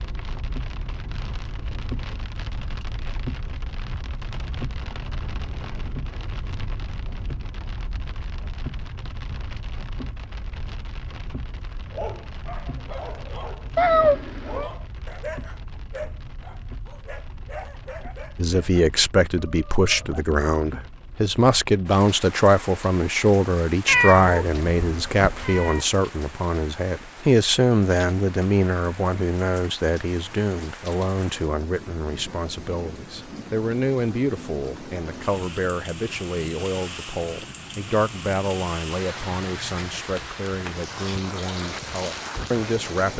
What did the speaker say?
As if he expected to be pushed to the ground. His musket bounced a trifle from his shoulder at each stride and made his cap feel uncertain upon his head. He assumed then the demeanor of one who knows that he is doomed alone to unwritten responsibilities. They were new and beautiful, and the color-bearer habitually oiled the pole. A dark battle line lay upon a sun-struck clearing that gleamed orange color. During this rapid